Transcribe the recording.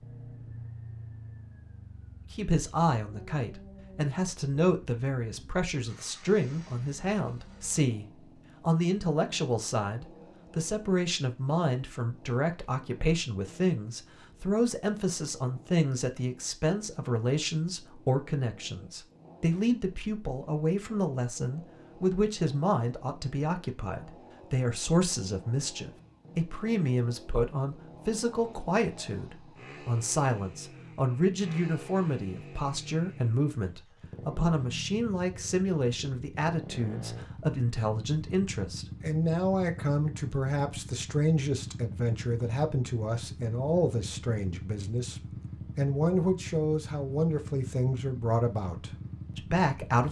keep his eye on the kite, and has to note the various pressures of the string on his hand. C. On the intellectual side, the separation of mind from direct occupation with things throws emphasis on things at the expense of relations or connections. They lead the pupil away from the lesson with which his mind ought to be occupied. They are sources of mischief. A premium is put on physical quietude, on silence, on rigid uniformity of posture and movement, upon a machine-like simulation of the attitudes of intelligent interest. And now I come to perhaps the strangest adventure that happened to us in all this strange business, and one which shows how wonderfully things are brought about. Back out of